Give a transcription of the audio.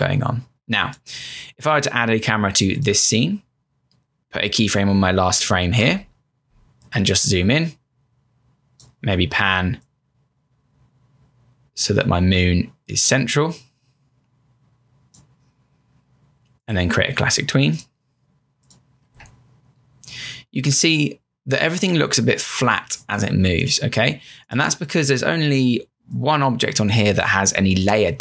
going on. Now, if I were to add a camera to this scene, put a keyframe on my last frame here, and just zoom in, maybe pan so that my moon is central, and then create a classic tween, you can see that everything looks a bit flat as it moves, okay? And that's because there's only one object on here that has any layer